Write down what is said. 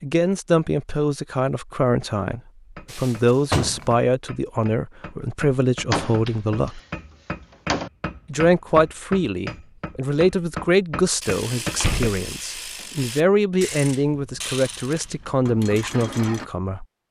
Again, Stumpy imposed a kind of quarantine upon those who aspired to the honor and privilege of holding the luck. He drank quite freely and related with great gusto his experience, invariably ending with his characteristic condemnation of the newcomer.